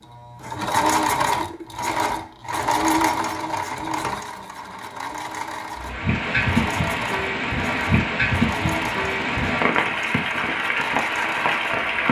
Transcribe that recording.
(no speech)